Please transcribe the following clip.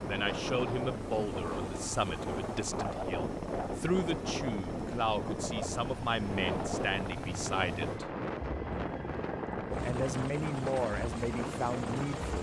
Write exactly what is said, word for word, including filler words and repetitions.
Then I showed him a boulder on the summit of a distant hill. Through the tube, Clow could see some of my men standing beside it. And as many more as may be found needful.